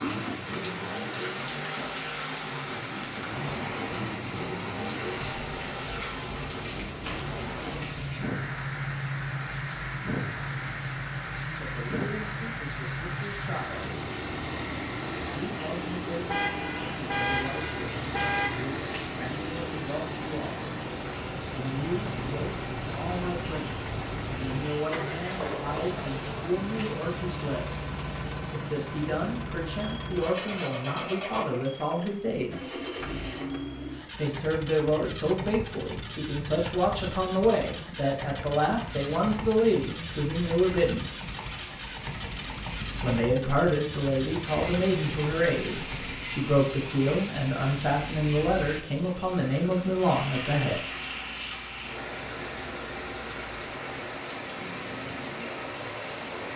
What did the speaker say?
If this be done, perchance the orphan will not be fatherless all his days. They served their lord so faithfully, keeping such watch upon the way, that at the last they won to the lady to whom they were bidden. When they had parted, the lady called the maiden to her aid. She broke the seal, and unfastening the letter, came upon the name of Milon at the head.